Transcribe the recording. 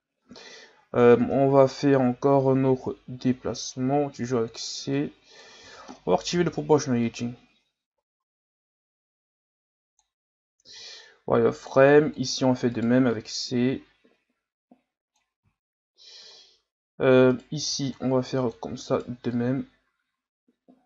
On va faire encore un autre déplacement, toujours accès. On va activer le proportionality. Wireframe, ici on fait de même avec C. Ici on va faire comme ça de même.